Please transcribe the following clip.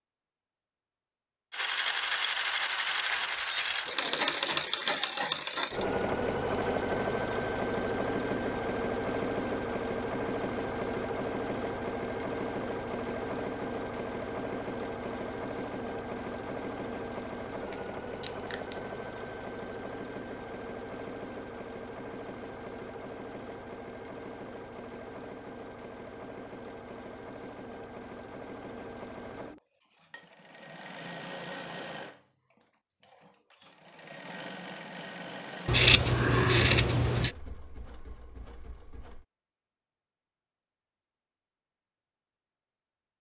(no speech)